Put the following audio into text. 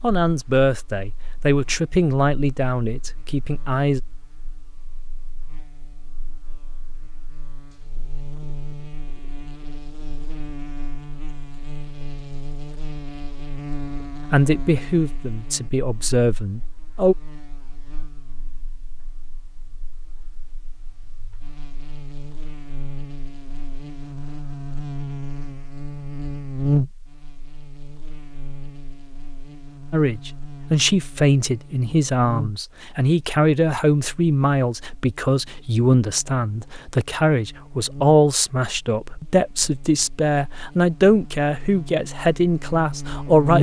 On Anne's birthday, they were tripping lightly down it, keeping eyes and it behooved them to be observant. Oh, marriage, and she fainted in his arms, and he carried her home 3 miles because, you understand, the carriage was all smashed up. Depths of despair, and I don't care who gets head in class or right